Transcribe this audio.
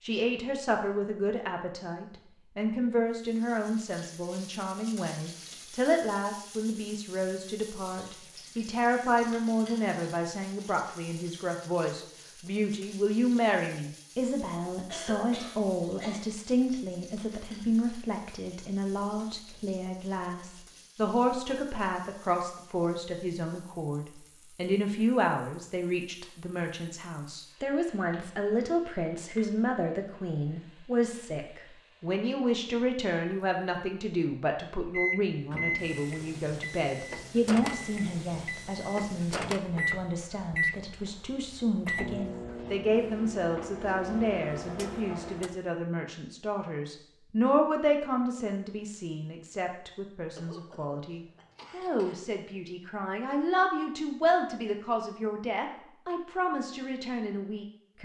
She ate her supper with a good appetite, and conversed in her own sensible and charming way, till at last, when the beast rose to depart, he terrified her more than ever by saying abruptly in his gruff voice, "Beauty, will you marry me?" Isabel saw it all as distinctly as if it had been reflected in a large, clear glass. The horse took a path across the forest of his own accord, and in a few hours they reached the merchant's house. There was once a little prince whose mother, the queen, was sick. "When you wish to return, you have nothing to do but to put your ring on a table when you go to bed." He had not seen her yet, as Osmond had given her to understand that it was too soon to begin. They gave themselves 1,000 airs and refused to visit other merchants' daughters, nor would they condescend to be seen except with persons of quality. "Oh," said Beauty, crying, "I love you too well to be the cause of your death. I promise to return in a week."